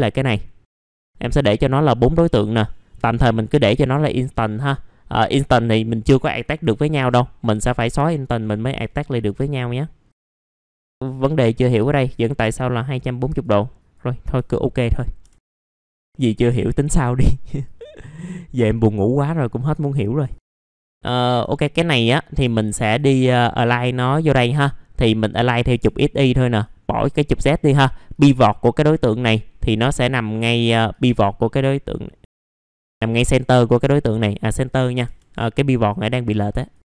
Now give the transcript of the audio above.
lại cái này. Em sẽ để cho nó là 4 đối tượng nè. Tạm thời mình cứ để cho nó là instant ha. Instant thì mình chưa có attach được với nhau đâu. Mình sẽ phải xóa instant mình mới attach lại được với nhau nhé. Vấn đề chưa hiểu ở đây, dẫn tại sao là 240 độ. Rồi, thôi cứ ok thôi. Gì chưa hiểu tính sao đi. Giờ em buồn ngủ quá rồi, cũng hết muốn hiểu rồi. Ok, cái này á thì mình sẽ đi align nó vô đây ha. Thì mình align theo trục XY thôi nè. Bỏ cái trục Z đi ha. Pivot của cái đối tượng này thì nó sẽ nằm ngay pivot của cái đối tượng này. Nằm ngay center của cái đối tượng này. Center nha. Cái pivot này đang bị lệch á.